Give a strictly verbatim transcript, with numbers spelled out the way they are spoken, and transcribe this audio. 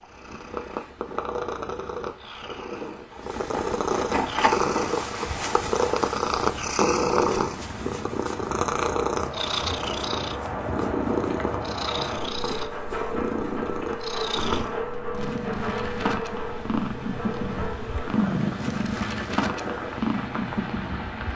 (no speech)